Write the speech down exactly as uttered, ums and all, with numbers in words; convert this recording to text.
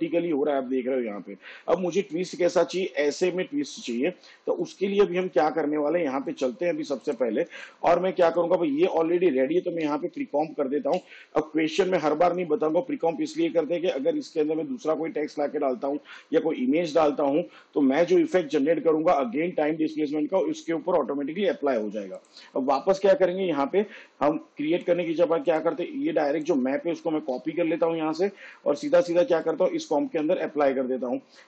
Practically हो रहा है, आप देख रहे हो यहाँ पे। अब मुझे ट्विस्ट कैसा चाहिए, ऐसे में ट्विस्ट चाहिए, तो उसके लिए अभी हम क्या करने वाले हैं, यहाँ पे चलते हैं अभी सबसे पहले। और मैं क्या करूंगा भाई, ये ऑलरेडी रेडी है तो मैं यहाँ पे प्रीकॉम्प कर देता हूँ। अब क्वेश्चन में हर बार नहीं बताऊंगा, प्रीकॉम्प इसलिए करते हैं कि अगर इसके अंदर मैं दूसरा कोई टेक्स्ट लाके डालता हूँ या कोई इमेज डालता हूँ तो मैं जो इफेक्ट जनरेट करूंगा अगेन टाइम डिस्प्लेसमेंट का, उसके ऊपर ऑटोमेटिकली अप्लाई हो जाएगा। अब वापस क्या करेंगे, यहाँ पे हम क्रिएट करने की जब क्या करते हैं, ये डायरेक्ट जो मैप है उसको मैं कॉपी कर लेता हूँ यहाँ से और सीधा सीधा क्या करता हूँ, इस फॉर्म के अंदर अप्लाई कर देता हूँ।